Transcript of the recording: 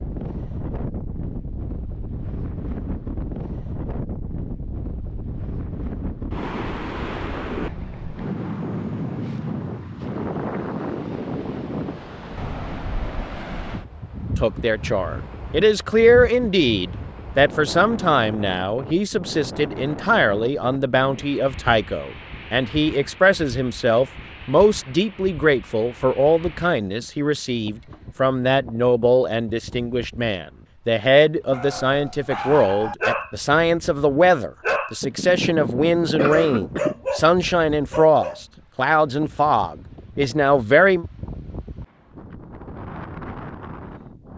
took their charge. It is clear, indeed, that for some time now he subsisted entirely on the bounty of Tycho, and he expresses himself most deeply grateful for all the kindness he received from that noble and distinguished man, the head of the scientific world, the science of the weather, the succession of winds and rain, sunshine and frost, clouds and fog, is now very